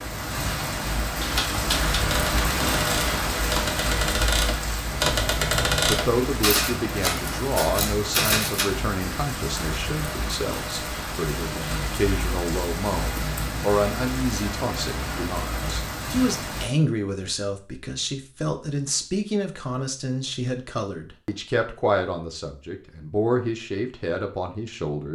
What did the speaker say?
But though the blister began to draw, no signs of returning consciousness showed themselves, further than an occasional low moan or an uneasy tossing of the arms. She was angry with herself because she felt that in speaking of Coniston she had colored. Each kept quiet on the subject and bore his shaved head upon his shoulders,